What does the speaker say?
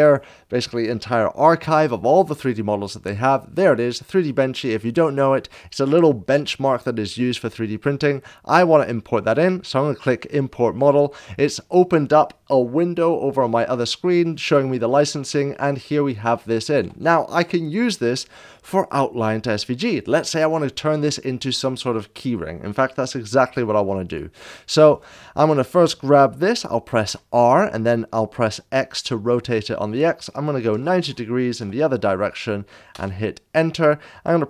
there, basically entire archive of all the 3D models that they have. There it is, 3D Benchy. If you don't know it, it's a little benchmark that is used for 3D printing. I want to import that in, so I'm going to click import model. It's opened up a window over on my other screen showing me the licensing, and here we have this in. Now I can use this for outline to SVG. Let's say I want to turn this into some sort of keyring. In fact, that's exactly what I want to do. So I'm going to first grab this, I'll press R, and then I'll press X to rotate it on the X. I'm going to go 90 degrees in the other direction and hit enter. I'm going to